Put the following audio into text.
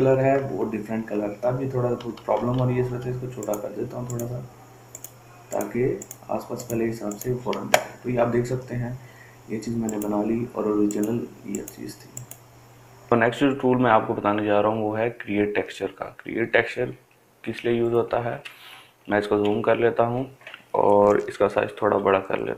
Colour है वो different colour था, अभी थोड़ा प्रॉब्लम हो रही है, इस वजह से इसको छोटा कर देता हूँ थोड़ा सा, ताकि आसपास वाले हिसाब से फ़ौरन जाए। तो ये आप देख सकते हैं ये चीज़ मैंने बना ली और ओरिजिनल ये चीज़ थी। तो नेक्स्ट जो टूल मैं आपको बताने जा रहा हूँ वो है क्रिएट टेक्सचर का। क्रिएट टेक्सचर किस लिए यूज़ होता है, मैं इसको जूम कर लेता हूँ और इसका साइज़ थोड़ा बड़ा कर लेता हूँ।